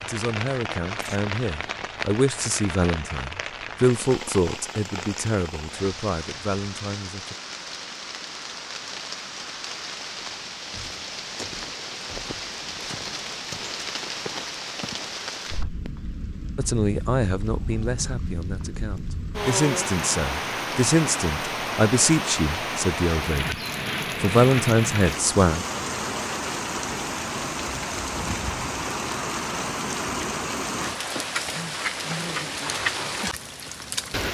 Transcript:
It is on her account I am here. I wish to see Valentine. Villefort thought it would be terrible to reply that Valentine was at the... Certainly, I have not been less happy on that account. This instant, sir. This instant. I beseech you, said the old lady. For Valentine's head swam.